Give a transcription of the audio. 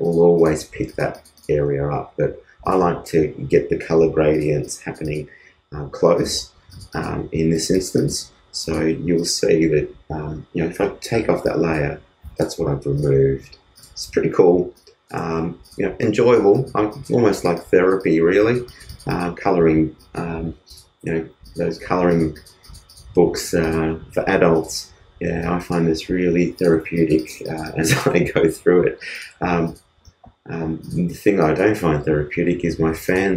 will always pick that area up, but I like to get the color gradients happening close in this instance. So you'll see that you know, if I take off that layer, that's what I've removed. It's pretty cool, you know, enjoyable. It's almost like therapy, really. Coloring, you know, those coloring books for adults. Yeah, I find this really therapeutic as I go through it. The thing I don't find therapeutic is my fans